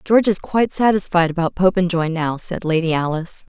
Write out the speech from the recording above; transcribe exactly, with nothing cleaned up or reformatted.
George is quite satisfied about Popenjoy now, said Lady Alice.